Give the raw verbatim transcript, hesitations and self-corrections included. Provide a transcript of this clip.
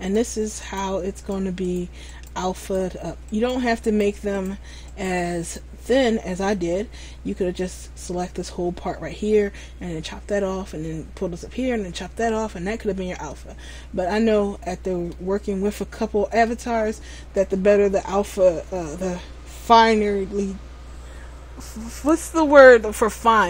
and this is how it's going to be alphaed up. You don't have to make them as thin as I did. You could have just select this whole part right here and then chop that off, and then pull this up here and then chop that off, and that could have been your alpha. But I know after working with a couple avatars that the better the alpha, uh, the finerly, what's the word for fine?